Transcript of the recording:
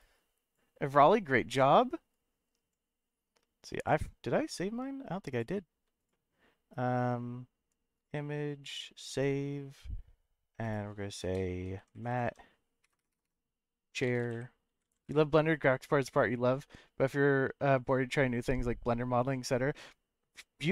Evrali, great job. Let's see, did I save mine? I don't think I did. Image, save, and we're gonna say Matt Chair. You love Blender, graphics part is the part you love, but if you're bored of trying new things like Blender modeling, etc.,